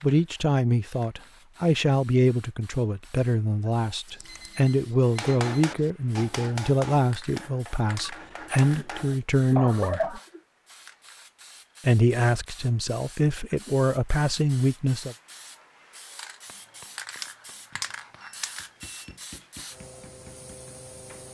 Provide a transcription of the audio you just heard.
but each time he thought, I shall be able to control it better than the last, and it will grow weaker and weaker until at last it will pass, and to return no more. And he asked himself if it were a passing weakness of